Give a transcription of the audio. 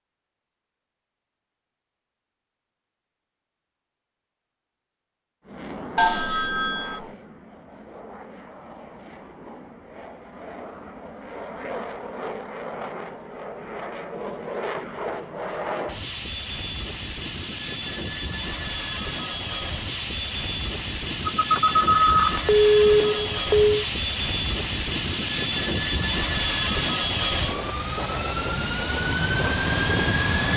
(no speech)